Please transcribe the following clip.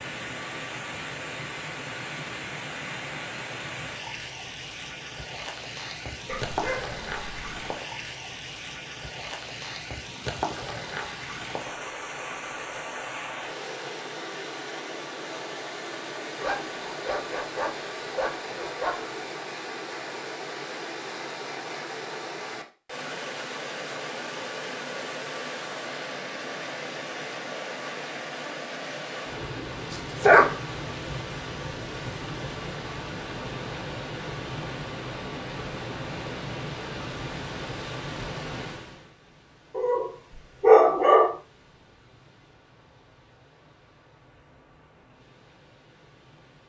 (no speech)